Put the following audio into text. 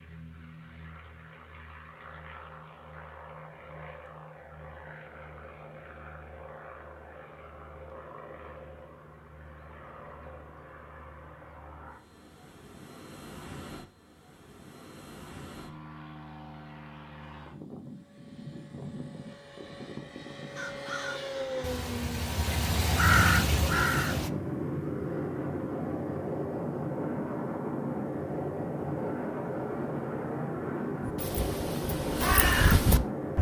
(no speech)